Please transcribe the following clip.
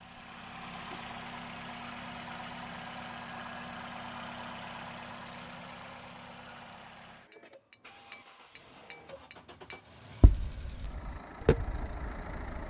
(no speech)